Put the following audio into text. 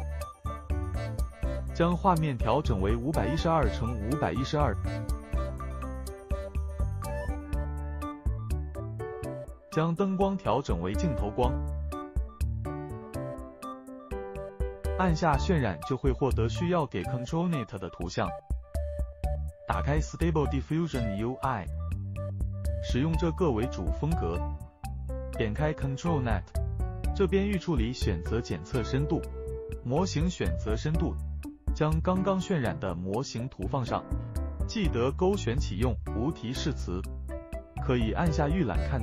将画面调整为512×512，将灯光调整为镜头光，按下渲染就会获得需要给 ControlNet 的图像。打开 Stable Diffusion UI， 使用这个为主风格，点开 ControlNet， 这边预处理选择检测深度，模型选择深度，将刚刚渲染的模型图放上，记得勾选启用无提示词，可以按下预览看。